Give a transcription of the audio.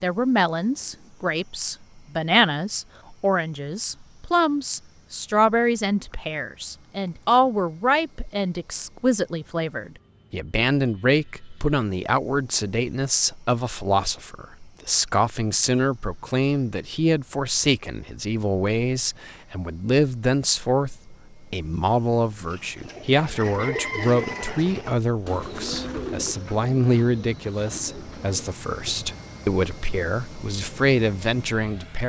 There were melons, grapes, bananas, oranges, plums, strawberries, and pears, and all were ripe and exquisitely flavored. The abandoned rake put on the outward sedateness of a philosopher. The scoffing sinner proclaimed that he had forsaken his evil ways and would live thenceforth a model of virtue. He afterwards wrote 3 other works, as sublimely ridiculous as the first. It would appear, was afraid of venturing to